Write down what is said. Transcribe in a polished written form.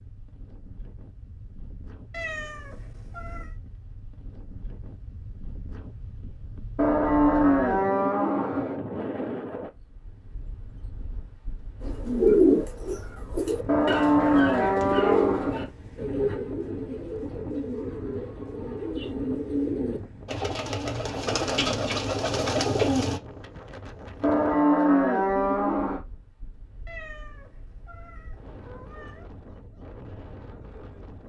(no speech)